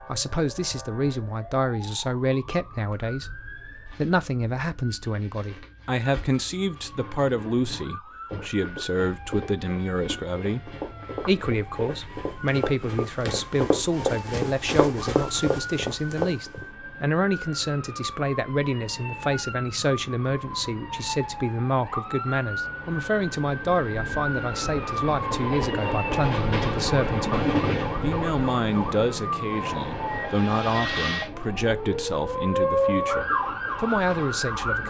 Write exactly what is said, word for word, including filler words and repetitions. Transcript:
I suppose this is the reason why diaries are so rarely kept nowadays, that nothing ever happens to anybody. I have conceived the part of Lucy, she observed with the demurest gravity. Equally, of course, many people who throw spilt salt over their left shoulders are not superstitious in the least, and are only concerned to display that readiness in the face of any social emergency which is said to be the mark of good manners. On referring to my diary, I find that I saved his life two years ago by plunging into the Serpentine. Female mind does occasionally, though not often, project itself into the future. For my other essential of a